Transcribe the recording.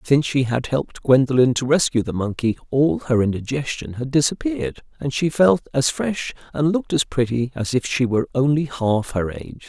Since she had helped Gwendolyn to rescue the monkey, all her indigestion had disappeared, and she felt as fresh and looked as pretty as if she were only half her age.